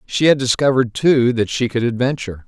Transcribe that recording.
She had discovered, too, that she could adventure.